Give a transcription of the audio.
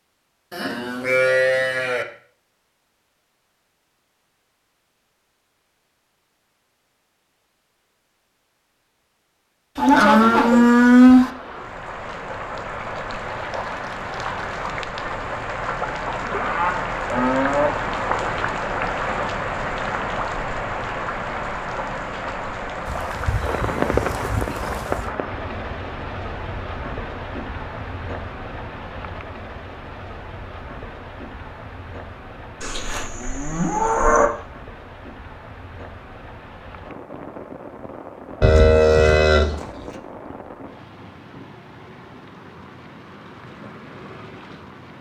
(no speech)